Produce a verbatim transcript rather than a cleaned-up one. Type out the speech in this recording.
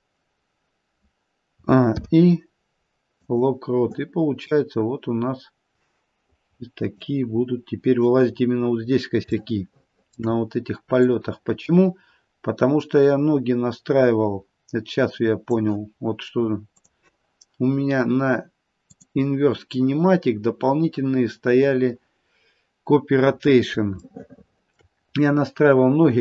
А, и локрот. И получается, вот у нас такие будут теперь вылазить именно вот здесь косяки. На вот этих полетах. Почему? Потому что я ноги настраивал. Это сейчас я понял. Вот что у меня на Inverse Kinematic дополнительные стояли Copy Rotation. Я настраивал ноги.